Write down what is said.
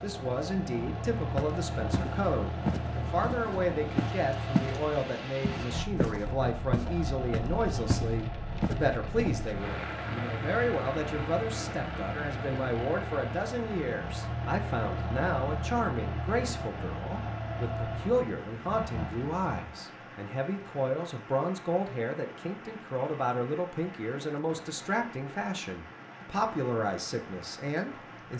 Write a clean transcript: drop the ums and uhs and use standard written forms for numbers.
This was, indeed, typical of the Spencer Code. The farther away they could get from the oil that made the machinery of life run easily and noiselessly, the better pleased they were. You know very well that your brother's stepdaughter has been my ward for 12 years. I found now a charming, graceful girl with peculiarly haunting blue eyes and heavy coils of bronze gold hair that kinked and curled about her little pink ears in a most distracting fashion. Popularized sickness and, in